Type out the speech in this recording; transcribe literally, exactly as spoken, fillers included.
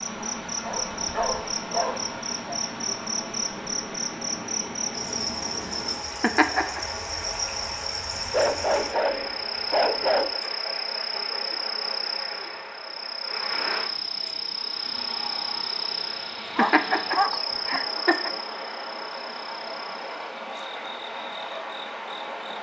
(no speech)